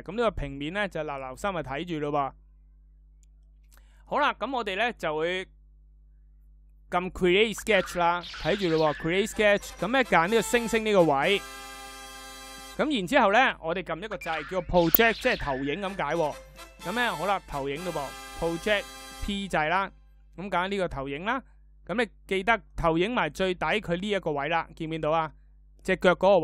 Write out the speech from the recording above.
咁呢個平面咧就流心咪睇住咯噃。好啦，咁我哋咧就會撳 Create Sketch 啦，睇住咯喎 ，Create Sketch， 咁咧揀呢個星星呢個位，咁然之後咧我哋撳一個掣叫做 Project， 即係投影咁解喎。咁咧好啦，投影咯噃 ，Project P 掣啦，咁揀呢個投影啦。咁你記得投影埋最底佢呢一個位啦，見唔見到啊？隻腳嗰個位。